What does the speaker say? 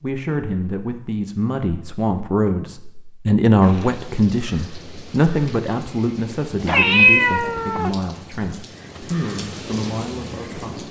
We assured him that with these muddy swamp roads, and in our wet condition, nothing but absolute necessity would induce us to take a mile of tramp. Similarly, from a mile above top,